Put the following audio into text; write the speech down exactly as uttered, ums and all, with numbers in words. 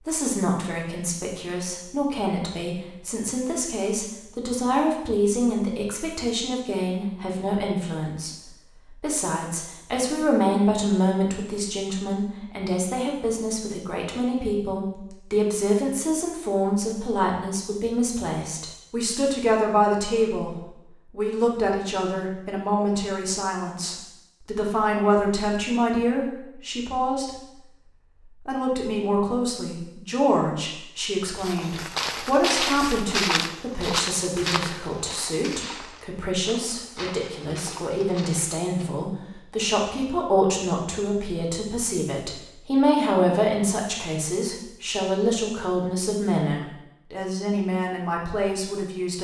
This is not very conspicuous, nor can it be, since in this case the desire of pleasing and the expectation of gain have no influence. Besides, as we remain but a moment with these gentlemen, and as they have business with a great many people, the observances and forms of politeness would be misplaced. We stood together by the table. We looked at each other in a momentary silence. "Did the fine weather tempt you, my dear?" She paused, and looked at me more closely. "George," she exclaimed, "what has happened to you?" The purchaser be difficult to suit, capricious, ridiculous, or even disdainful, the shopkeeper ought not to appear to perceive it. He may, however, in such cases, show a little coldness of manner, as any man in my place would have used